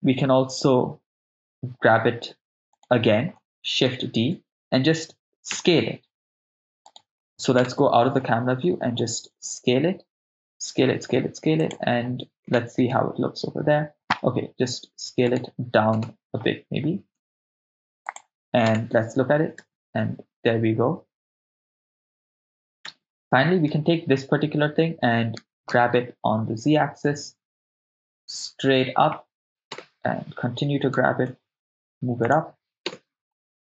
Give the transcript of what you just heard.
we can also grab it again, Shift D, and just scale it. So let's go out of the camera view and just scale it, and let's see how it looks over there. Okay, just scale it down a bit maybe. And let's look at it, and there we go. Finally, we can take this particular thing and grab it on the Z-axis, straight up, and continue to grab it, move it up,